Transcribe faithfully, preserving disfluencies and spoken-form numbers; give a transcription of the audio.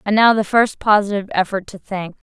And now the first positive effort to thank.